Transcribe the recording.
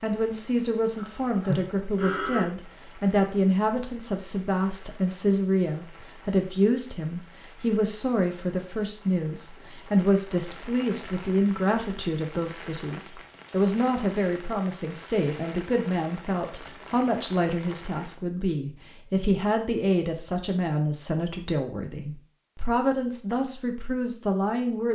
And when Caesar was informed that Agrippa was dead, and that the inhabitants of Sebaste and Caesarea had abused him, he was sorry for the first news, and was displeased with the ingratitude of those cities. It was not a very promising state, and the good man felt how much lighter his task would be if he had the aid of such a man as Senator Dilworthy. Providence thus reproves the lying words